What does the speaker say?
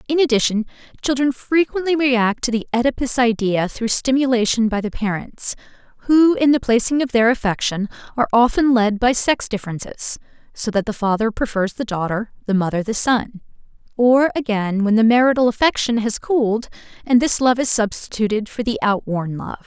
In addition, children frequently react to the Oedipus idea through stimulation by the parents, who, in the placing of their affection, are often led by sex differences, so that the father prefers the daughter, the mother the son. Or, again, when the marital affection has cooled, and this love is substituted for the outworn love.